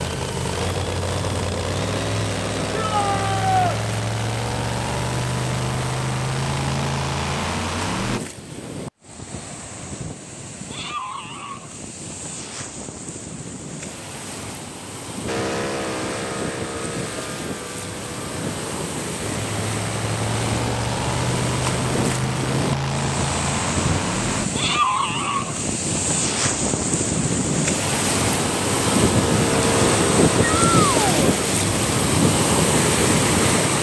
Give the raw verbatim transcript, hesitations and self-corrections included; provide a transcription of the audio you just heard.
(no speech)